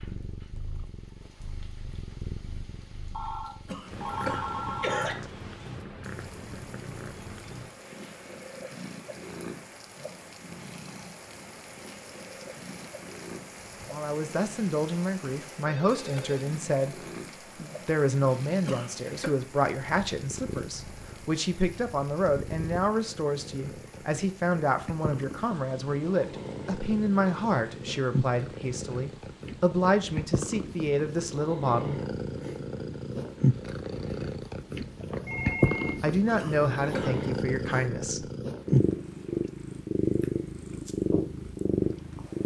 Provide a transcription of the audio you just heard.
While I was thus indulging my grief, my host entered and said, "There is an old man downstairs who has brought your hatchet and slippers, which he picked up on the road, and now restores to you, as he found out from one of your comrades where you lived." "A pain in my heart," she replied hastily, "obliged me to seek the aid of this little bottle. I do not know how to thank you for your kindness."